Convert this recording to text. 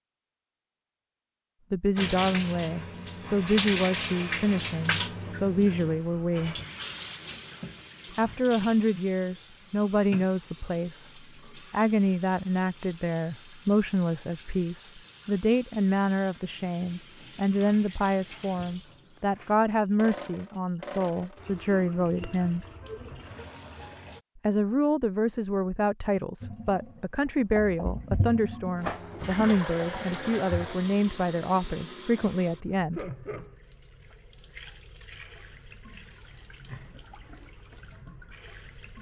The busy darling lay, so busy was he, finishing, so leisurely were we. After 100 years, nobody knows the place, agony that enacted there, motionless as peace, the date and manner of the shame, and then the pious form, that God have mercy on the soul, the jury voted in. As a rule, the verses were without titles, but A Country Burial, A Thunderstorm, The Hummingbird, and a few others were named by their authors, frequently at the end.